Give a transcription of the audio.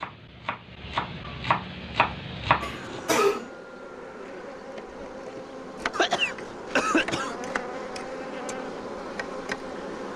(no speech)